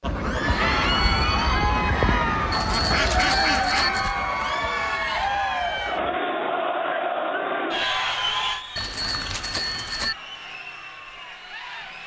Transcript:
(no speech)